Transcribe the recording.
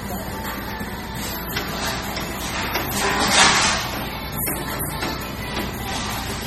(no speech)